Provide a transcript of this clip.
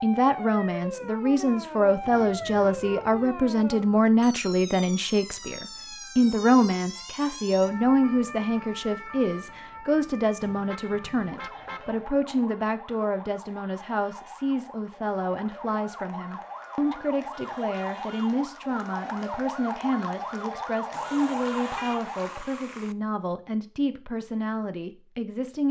In that romance, the reasons for Othello's jealousy are represented more naturally than in Shakespeare. In the romance, Cassio, knowing whose the handkerchief is, goes to Desdemona to return it, but approaching the back door of Desdemona's house, sees Othello and flies from him. Some critics declare that in this drama, in the person of Hamlet, is expressed singularly powerful, perfectly novel, and deep personality, existing